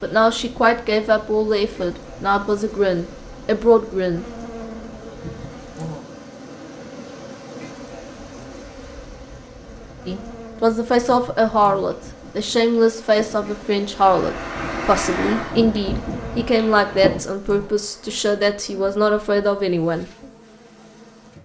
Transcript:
But now she quite gave up all the effort. Now it was a grin. A broad grin. It was the face of a harlot. The shameless face of a French harlot. Possibly. Indeed. He came like that on purpose to show that he was not afraid of anyone.